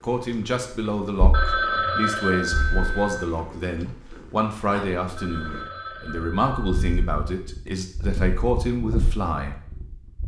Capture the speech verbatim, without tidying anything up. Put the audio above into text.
Caught him just below the lock, leastways what was the lock then, one Friday afternoon. And the remarkable thing about it is that I caught him with a fly.